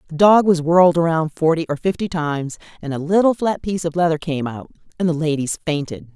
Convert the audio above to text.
The dog was whirled around 40 or 50 times, and a little flat piece of leather came out, and the ladies fainted.